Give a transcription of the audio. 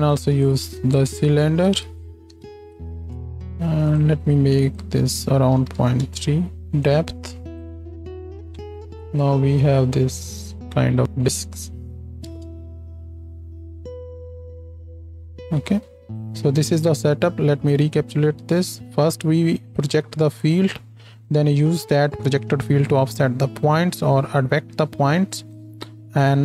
Also use the cylinder, and let me make this around 0.3 depth. Now we have this kind of discs. Okay, so this is the setup. Let me recapitulate this. First we project the field, then use that projected field to offset the points or advect the points, and